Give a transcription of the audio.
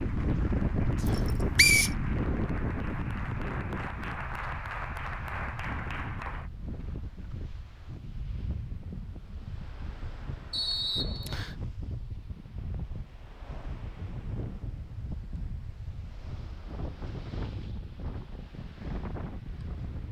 (no speech)